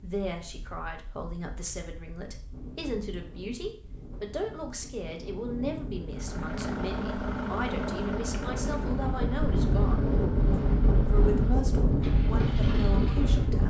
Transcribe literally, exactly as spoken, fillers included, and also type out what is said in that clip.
"There," she cried, holding up the severed ringlet. "Isn't it a beauty? But don't look scared, it will never be missed among so many. I don't even miss it myself, although I know it is gone." For with most women one had no occasion to